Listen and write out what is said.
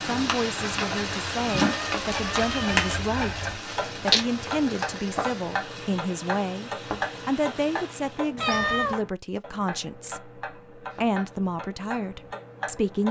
Some voices were heard to say that the gentleman was right, that he intended to be civil, in his way, and that they would set the example of liberty of conscience. And the mob retired, speaking